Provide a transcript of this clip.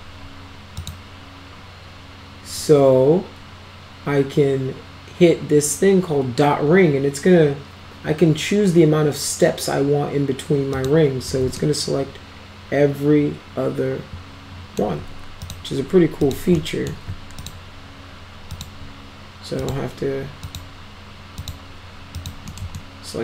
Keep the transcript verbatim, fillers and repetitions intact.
So I can hit this thing called dot ring, and it's gonna, I can choose the amount of steps I want in between my rings. So it's gonna select every other one, which is a pretty cool feature. So I don't have to